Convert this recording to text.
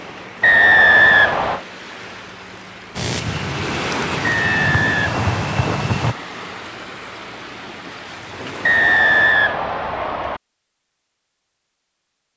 (no speech)